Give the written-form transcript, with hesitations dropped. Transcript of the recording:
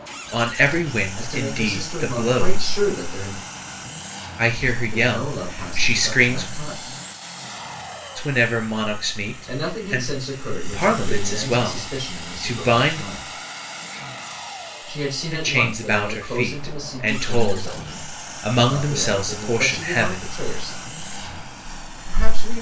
On every wind, indeed, that blows. I hear her yell. She screams whenever monarchs meet, and parliaments as well, to bind chains about her feet, and told among themselves a portion heaven.